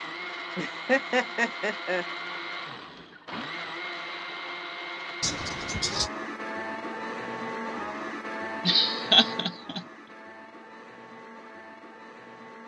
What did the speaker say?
(no speech)